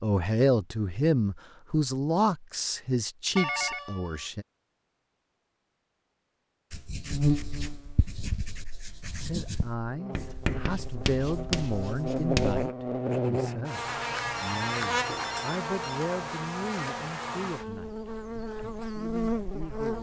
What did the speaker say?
O hail to him whose locks his cheeks o'ershadow. Said I, hast veiled the morn in night? He said, Nay, I but veiled the moon in cool of night.